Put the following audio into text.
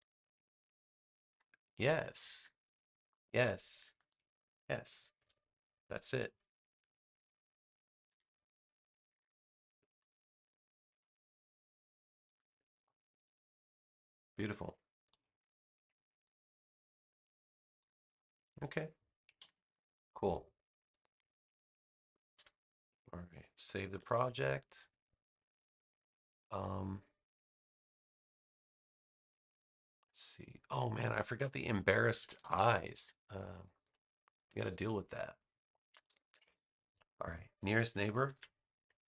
Yes. Yes. Yes. That's it. Beautiful. Okay. Cool. All right. Save the project. Let's see. Oh man, I forgot the embarrassed eyes. You got to deal with that. All right. Nearest neighbor.